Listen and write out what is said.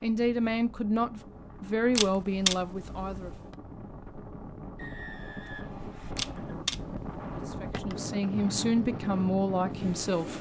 Indeed, a man could not very well be in love with either of them. The satisfaction of seeing him soon become more like himself.